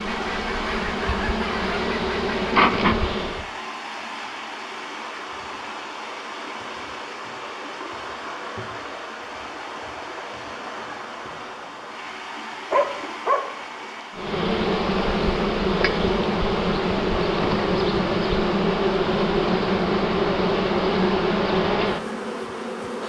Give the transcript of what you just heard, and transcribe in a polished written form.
(no speech)